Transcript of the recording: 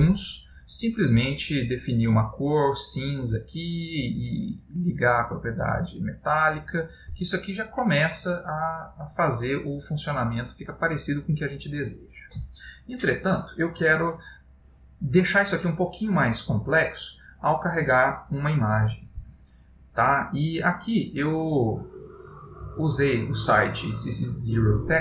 simplesmente definir uma cor cinza aqui e ligar a propriedade metálica, que isso aqui já começa a fazer o funcionamento, fica parecido com o que a gente deseja. Entretanto, eu quero deixar isso aqui um pouquinho mais complexo ao carregar uma imagem. Tá? E aqui eu usei o site CC0